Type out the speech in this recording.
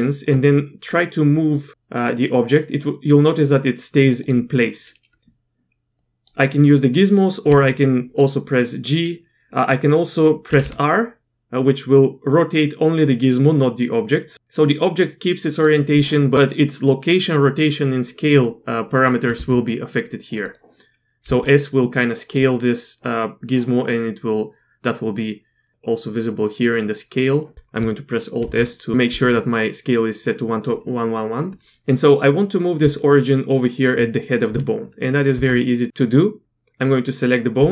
and then try to move the object, you'll notice that it stays in place. I can use the gizmos, or I can also press G. I can also press R, which will rotate only the gizmo, not the object. So the object keeps its orientation, but its location, rotation, and scale parameters will be affected here. So S will kind of scale this gizmo, and that will be also visible here in the scale. I'm going to press Alt S to make sure that my scale is set to 1:1:1:1. And so I want to move this origin over here at the head of the bone, and that is very easy to do. I'm going to select the bone,